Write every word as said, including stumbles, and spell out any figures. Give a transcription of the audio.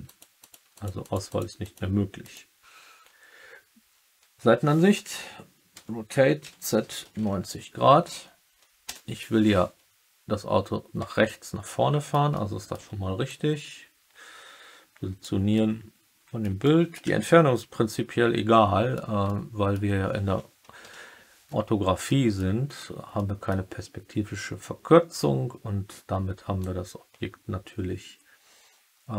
Also Auswahl ist nicht mehr möglich. Seitenansicht, Rotate Z neunzig Grad. Ich will ja das Auto nach rechts, nach vorne fahren, also ist das schon mal richtig. Positionieren von dem Bild. Die Entfernung ist prinzipiell egal, äh, weil wir ja in der Orthographie sind, haben wir keine perspektivische Verkürzung und damit haben wir das Objekt natürlich